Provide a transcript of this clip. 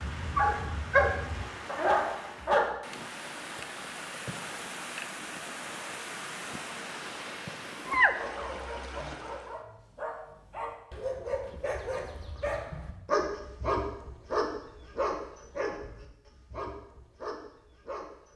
(no speech)